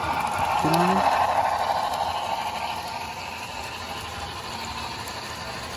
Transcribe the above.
(no speech)